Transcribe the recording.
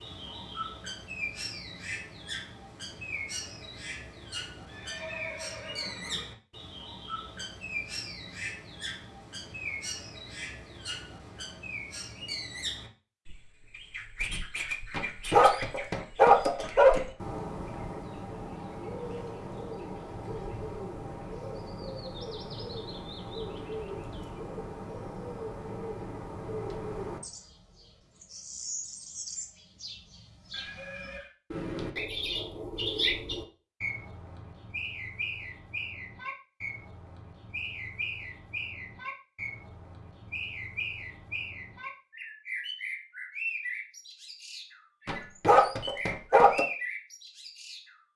(no speech)